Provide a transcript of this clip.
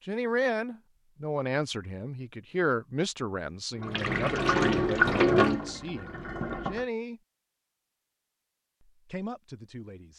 Jenny Wren. No one answered him. He could hear Mr. Wren singing in another tree, but he couldn't see him. Jenny came up to the two ladies.